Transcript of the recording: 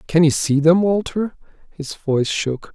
Can you see them, Walter? His voice shook.